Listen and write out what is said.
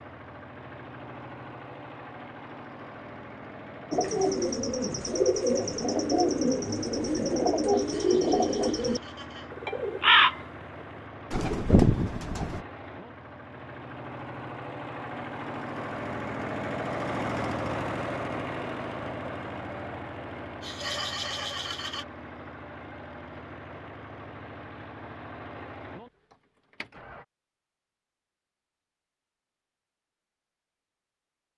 (no speech)